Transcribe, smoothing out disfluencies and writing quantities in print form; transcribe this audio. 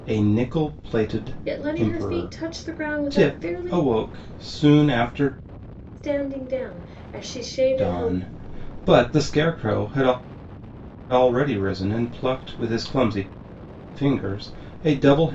a nickel-plated Yet letting emperor. Her feet touch the ground without barely awoke soon after standing down as she shaded dawn. But the Scarecrow had already risen and plucked with his clumsy fingers a double